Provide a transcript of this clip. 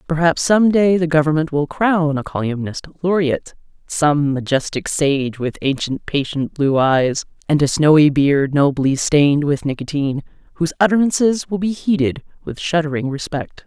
Perhaps someday the government will crown a columnist laureate, some majestic sage with ancient patient blue eyes and a snowy beard nobly stained with nicotine, whose utterances will be heeded with shuddering respect.